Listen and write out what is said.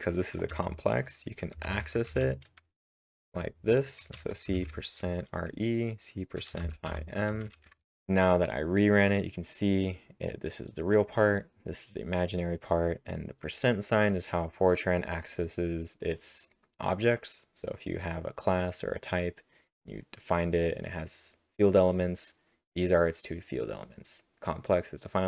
because this is a complex, you can access it like this. So C%RE, C%IM. Now that I reran it, you can see this is the real part, this is the imaginary part, and the percent sign is how Fortran accesses its objects. So if you have a class or a type, you defined it and it has field elements, these are its two field elements. Complex is defined